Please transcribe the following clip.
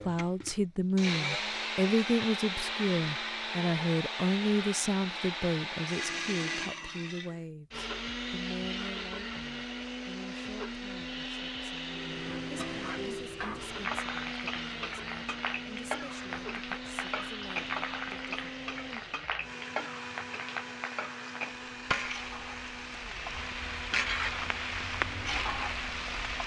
Clouds hid the moon, everything was obscure, and I heard only the sound of the boat as its keel cut through the waves. The murmur lay on, and in a short time I slept soundly. This practice is indispensable of the Indian's nature, and especially of the practice of a lady of different.